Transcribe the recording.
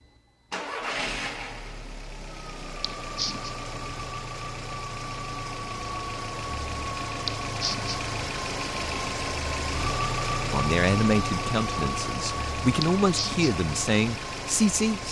On their animated countenances, we can almost hear them saying, "Si, si,